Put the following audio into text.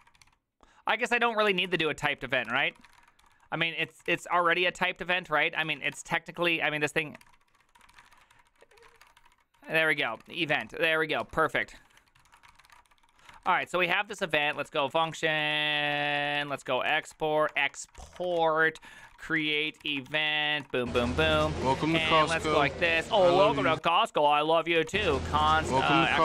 I guess I don't really need to do a typed event, right? I mean, it's already a typed event, right? I mean, it's technically, I mean, this thing... There we go. Event. There we go. Perfect. All right, so we have this event. Let's go function. Let's go export. Export. Create event. Boom, boom, boom. Welcome to Costco. Let's go like this. Oh, welcome to Costco. I love you too.